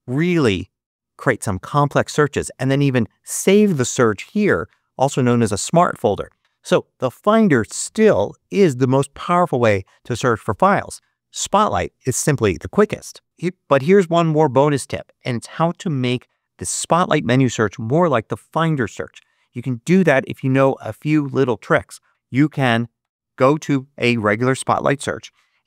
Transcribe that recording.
really create some complex searches, and then even save the search here, also known as a smart folder. So the Finder still is the most powerful way to search for files. Spotlight is simply the quickest. But here's one more bonus tip, and it's how to make the Spotlight menu search more like the Finder search. You can do that if you know a few little tricks. You can go to a regular Spotlight search,